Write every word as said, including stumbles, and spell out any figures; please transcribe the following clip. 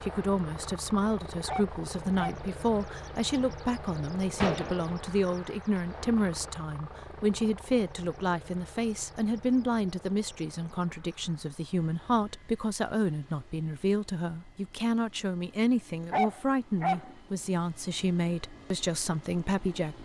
She could almost have smiled at her scruples of the night before. As she looked back on them, they seemed to belong to the old, ignorant, timorous time, when she had feared to look life in the face and had been blind to the mysteries and contradictions of the human heart because her own had not been revealed to her. "You cannot show me anything that will frighten me," was the answer she made. It was just something Pappy Jack